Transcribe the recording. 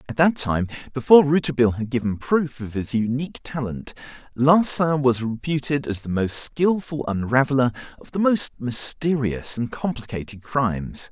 At that time, before Rouletabille had given proof of his unique talent, Larsan was reputed as the most skillful unraveller of the most mysterious and complicated crimes.